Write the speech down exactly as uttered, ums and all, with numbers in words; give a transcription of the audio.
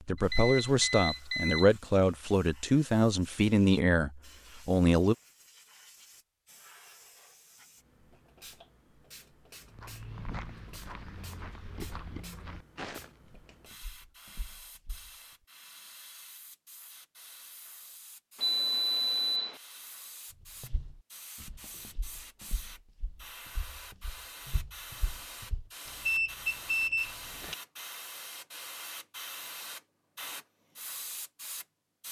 The propellers were stopped, and the red cloud floated two thousand feet in the air. Only a little...